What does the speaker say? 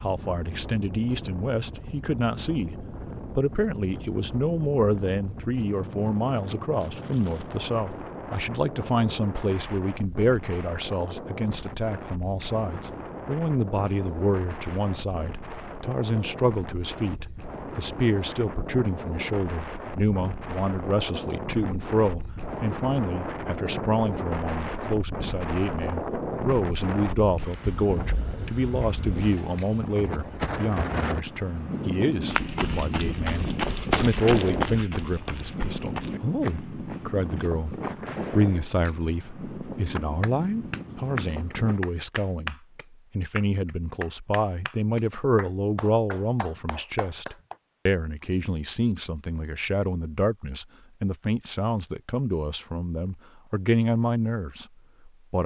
How far it extended east and west he could not see, but apparently it was no more than 3 or 4 miles across from north to south. "I should like to find some place where we can barricade ourselves against attack from all sides." Rolling the body of the warrior to one side, Tarzan struggled to his feet, the spear still protruding from his shoulder. Numa wandered restlessly to and fro and finally, after sprawling for a moment close beside the ape man, rose and moved off up the gorge to be lost to view a moment later beyond the nearest turn. "He is," replied the ape man. Smith Oldwick fingered the grip of his pistol. "Oh!" cried the girl, breathing a sigh of relief. "Is it our lion?" Tarzan turned away scowling, and if any had been close by they might have heard a low growl rumble from his chest. There, and occasionally seeing something like a shadow in the darkness and the faint sounds that come to us from them are getting on my nerves. But